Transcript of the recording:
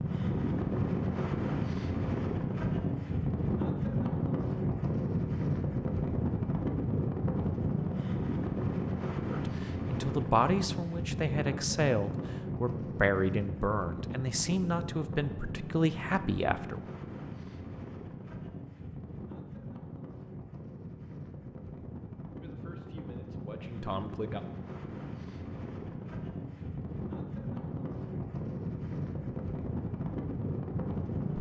until the bodies from which they had exhaled were buried and burned, and they seemed not to have been particularly happy afterward. For the first few minutes of watching Tom click up,